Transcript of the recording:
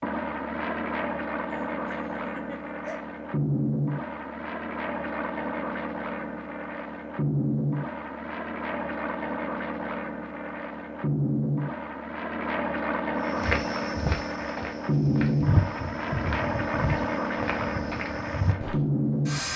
(no speech)